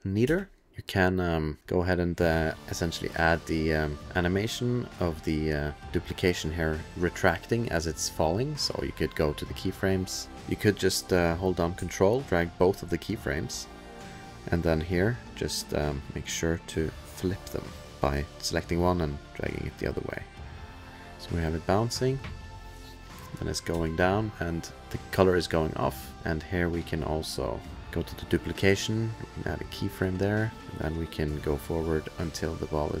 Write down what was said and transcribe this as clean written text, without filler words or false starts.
neater. You can go ahead and essentially add the animation of the duplication here retracting as it's falling. So you could go to the keyframes. You could just hold down Control, drag both of the keyframes, and then here just make sure to flip them by selecting one and dragging it the other way. So we have it bouncing, then it's going down and the color is going off. And here we can also go to the duplication, we can add a keyframe there, and then we can go forward until the ball